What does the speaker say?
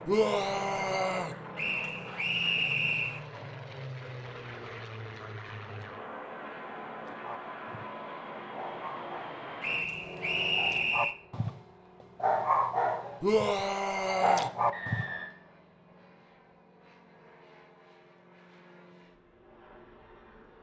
Ah! Ah!